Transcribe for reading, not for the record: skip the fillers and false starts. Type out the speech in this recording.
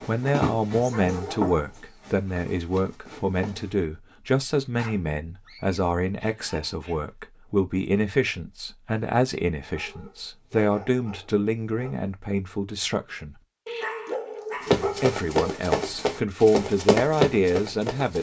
When there are more men to work than there is work for men to do, just as many men as are in excess of work will be inefficients, and as inefficients they are doomed to lingering and painful destruction. Everyone else, conformed to their ideas and habits,